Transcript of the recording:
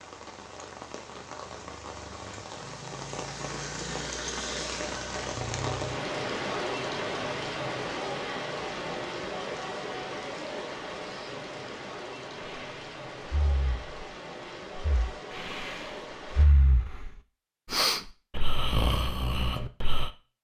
(no speech)